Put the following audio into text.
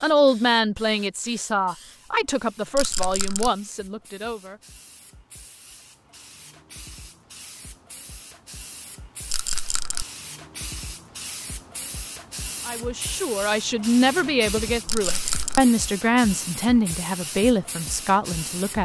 An old man playing at seesaw. I took up the first volume once and looked it over. I was sure I should never be able to get through it. And Mr. Grant's intending to have a bailiff from Scotland to look at